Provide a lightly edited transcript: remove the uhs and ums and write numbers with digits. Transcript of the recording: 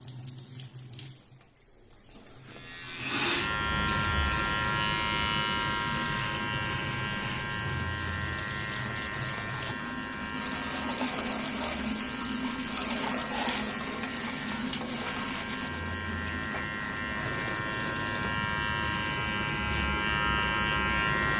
(no speech)